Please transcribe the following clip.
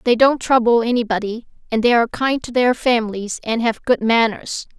They don't trouble anybody, and they are kind to their families and have good manners.